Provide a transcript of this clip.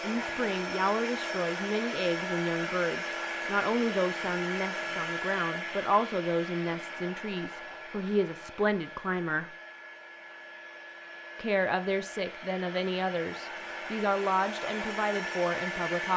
In the spring, Yowler destroys many eggs and young birds, not only those found in nests on the ground, but also those in nests in trees, for he is a splendid climber. Care of their sick than of any others. These are lodged and provided for in public